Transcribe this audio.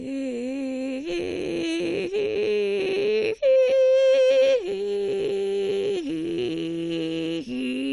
(no speech)